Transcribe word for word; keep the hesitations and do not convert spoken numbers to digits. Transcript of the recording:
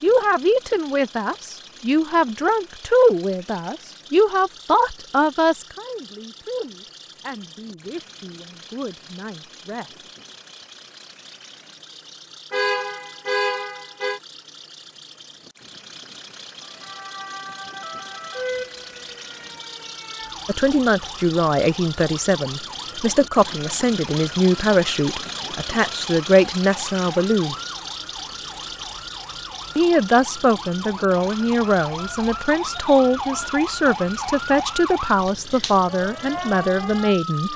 You have eaten with us. You have drunk too with us. You have thought of us kindly too. And we wish you a good night's rest. The twenty-ninth of July eighteen thirty-seven, Mister Cocking ascended in his new parachute, attached to the great Nassau balloon. He had thus spoken, the girl, and he arose, and the prince told his three servants to fetch to the palace the father and mother of the maiden,